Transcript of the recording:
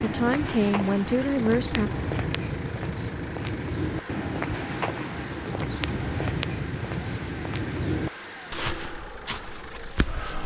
The time came when two diverse